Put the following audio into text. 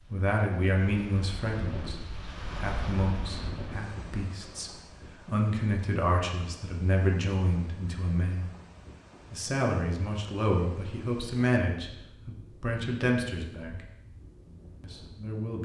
Without it, we are meaningless fragments, half monks, half beasts, unconnected arches that have never joined into a man. His salary is much lower, but he hopes to manage a branch of Dempster's back. Yes, there will be.